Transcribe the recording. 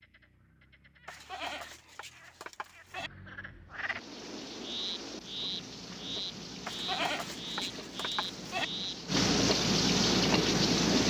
(no speech)